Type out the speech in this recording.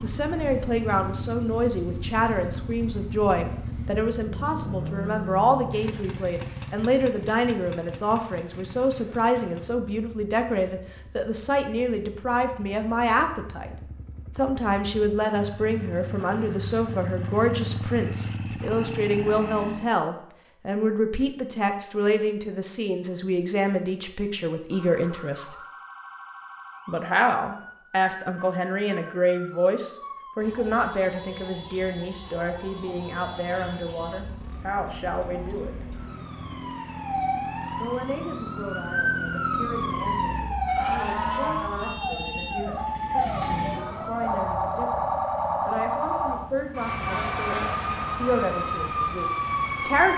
The seminary playground was so noisy with chatter and screams of joy that it was impossible to remember all the games we played, and later the dining room and its offerings were so surprising and so beautifully decorated that the sight nearly deprived me of my appetite. Sometimes she would let us bring her from under the sofa her gorgeous prints, illustrating Wilhelm Tell, and would repeat the text relating to the scenes as we examined each picture with eager interest. "But how?" asked Uncle Henry in a grave voice, for he could not bear to think of his dear niece Dorothy being out there under water. "How shall we do it?" Though a native of Rhode Island and of Puritan ancestry, I was quite frustrated at hearing to find out the difference, but I have often heard Dr. Story, he wrote every 2 or 3 weeks, character